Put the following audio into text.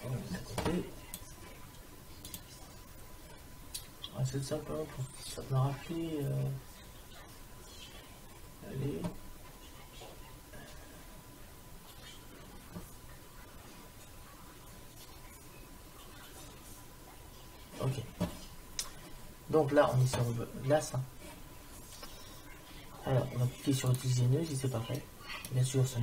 Ah, c'est sympa, ça m'a rappelé. Allez. Ok. Donc là, on est sur glace. Alors, on va cliquer sur utiliser nœud si c'est pas fait. Bien sûr,